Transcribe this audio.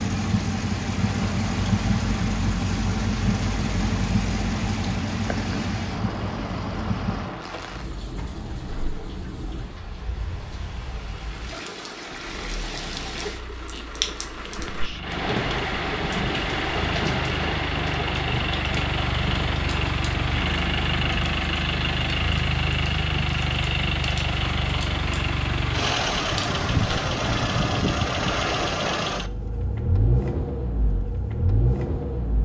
(no speech)